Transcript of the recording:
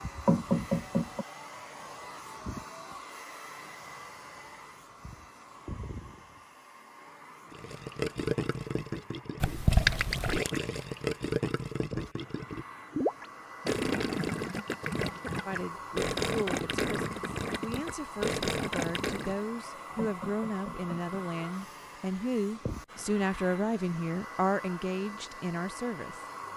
Who have grown up in another land and who, soon after arriving here, are engaged in our service.